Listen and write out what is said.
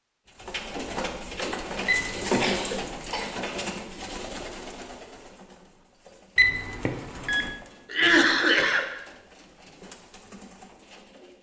(no speech)